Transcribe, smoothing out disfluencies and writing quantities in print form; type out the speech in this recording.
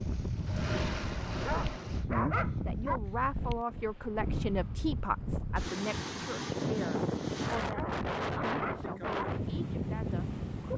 that you'll raffle off your collection of teapots at the next church fair, or that a company shall go to each of that